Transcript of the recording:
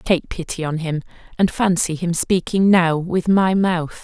Take pity on him, and fancy him speaking now with my mouth.